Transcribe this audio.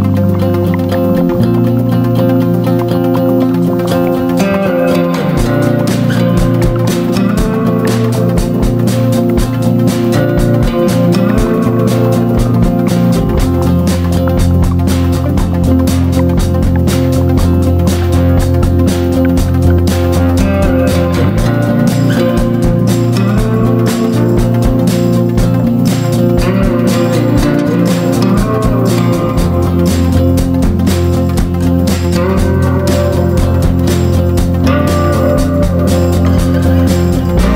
(no speech)